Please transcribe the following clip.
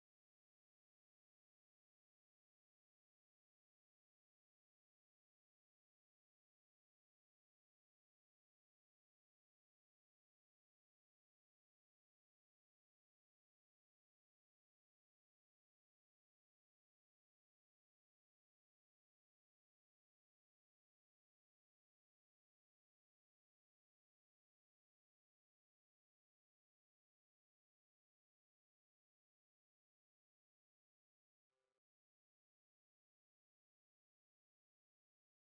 (no speech)